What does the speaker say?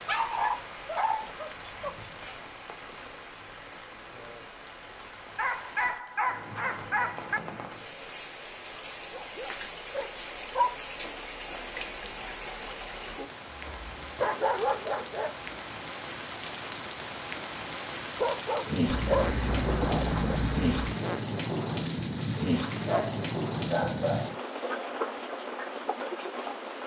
(no speech)